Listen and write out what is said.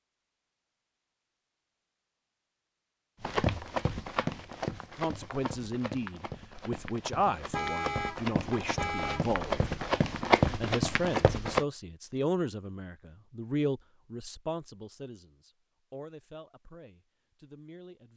Consequences indeed, with which I, for one, do not wish to be involved. And his friends and associates, the owners of America, the real responsible citizens, or they fell a prey to the merely